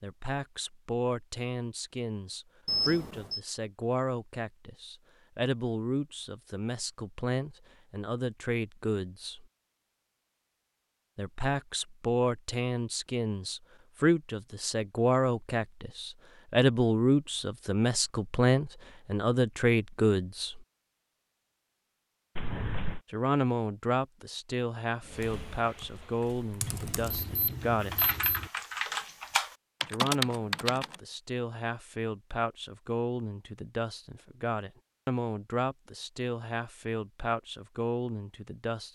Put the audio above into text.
Their packs bore tanned skins, fruit of the saguaro cactus, edible roots of the mescal plant, and other trade goods. Their packs bore tanned skins, fruit of the saguaro cactus, edible roots of the mescal plant, and other trade goods. Geronimo dropped the still half-filled pouch of gold into the dust and forgot it. Geronimo dropped the still half-filled pouch of gold into the dust and forgot it. Geronimo dropped the still half-filled pouch of gold into the dust